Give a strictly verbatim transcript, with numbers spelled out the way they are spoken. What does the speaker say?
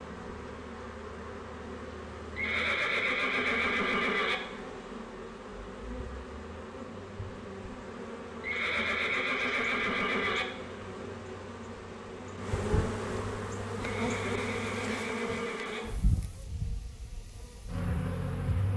(no speech)